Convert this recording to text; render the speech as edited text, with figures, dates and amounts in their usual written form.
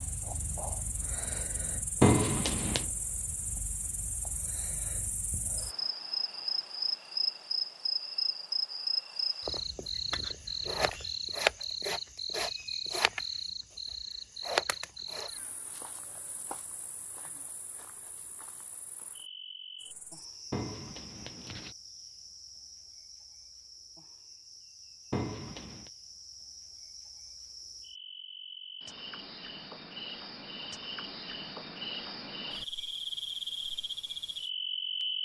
(no speech)